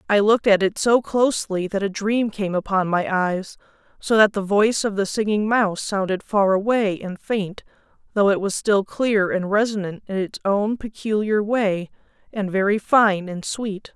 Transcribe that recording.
I looked at it so closely that a dream came upon my eyes, so that the voice of the singing mouse sounded far away and faint, though it was still clear and resonant in its own peculiar way, and very fine and sweet.